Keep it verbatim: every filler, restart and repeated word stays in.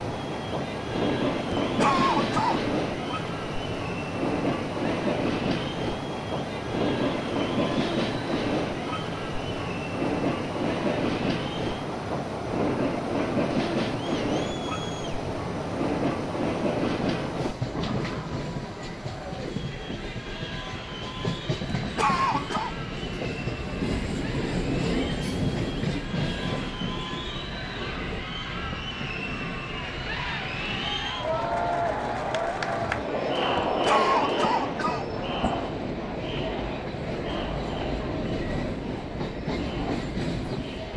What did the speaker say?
(no speech)